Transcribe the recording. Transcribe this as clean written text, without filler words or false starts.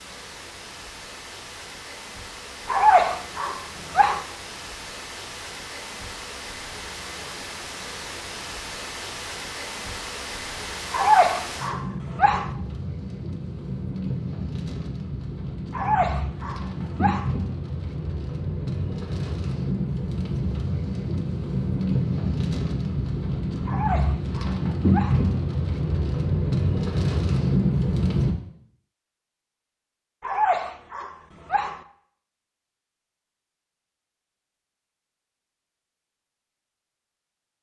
(no speech)